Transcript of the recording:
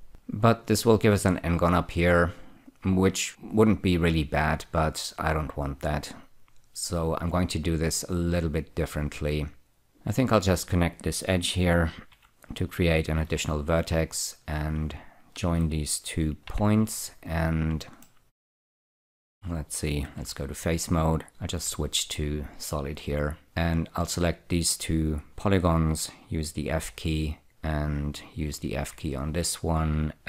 But this will give us an n-gon up here, which wouldn't be really bad, but I don't want that. So I'm going to do this a little bit differently. I think I'll just connect this edge here to create an additional vertex and join these 2 points, and let's see, let's go to face mode. I just switch to solid here, and I'll select these 2 polygons, use the F key, and use the F key on this one,